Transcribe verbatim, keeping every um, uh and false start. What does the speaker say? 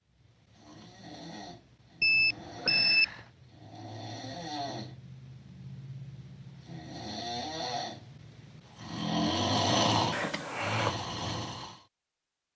(no speech)